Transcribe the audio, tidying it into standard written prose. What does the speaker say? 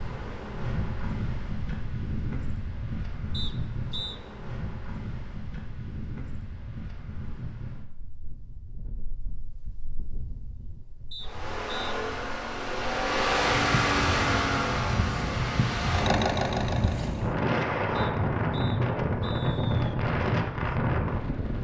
(no speech)